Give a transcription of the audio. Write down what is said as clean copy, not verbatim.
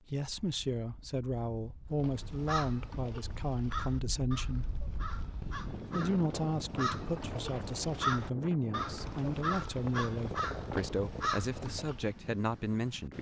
"Yes, monsieur," said Raoul, almost alarmed by this kind condescension. "I do not ask you to put yourself to such inconvenience, and a letter merely." Presto, as if the subject had not been mentioned